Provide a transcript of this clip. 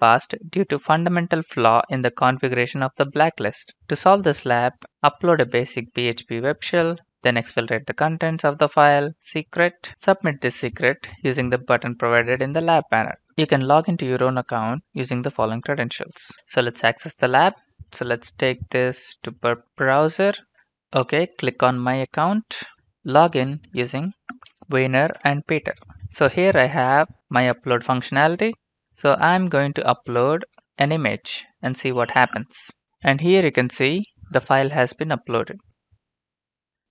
passed due to fundamental flaw in the configuration of the blacklist. To solve this lab, upload a basic PHP web shell, then exfiltrate the contents of the file secret. Submit this secret using the button provided in the lab panel. You can log into your own account using the following credentials. So let's access the lab. So let's take this to Burp browser. Okay, click on my account. Log in using Weiner and Peter. So here I have my upload functionality. So I'm going to upload an image and see what happens. And here you can see the file has been uploaded.